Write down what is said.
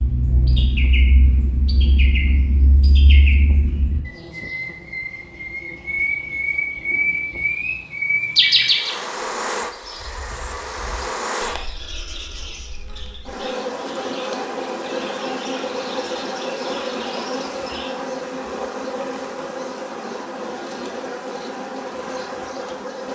(no speech)